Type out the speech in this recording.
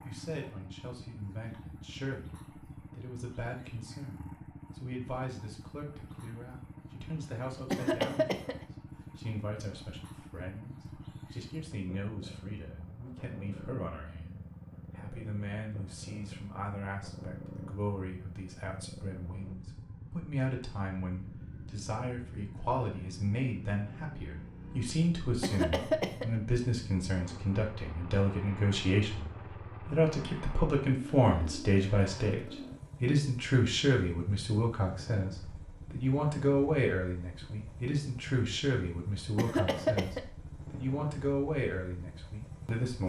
You said on Chelsea Embankment, surely, that it was a bad concern. So we advised this clerk to clear out. She turns the house upside down. She invites our special friends. She scarcely knows Frida. We can't leave her on our hand. Happy the man who sees from either aspect the glory of these outspread wings. Point me out a time when desire for equality has made them happier. You seem to assume, when a business concerns conducting a delicate negotiation, it ought to keep the public informed stage by stage. It isn't true, surely, what Mr. Wilcox says, that you want to go away early next week. It isn't true, surely, what Mr. Wilcox says, that you want to go away early next week. This morning.